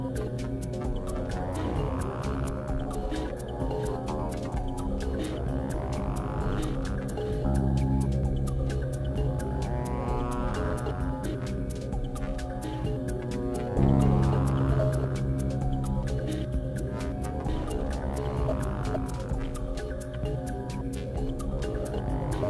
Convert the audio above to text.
(no speech)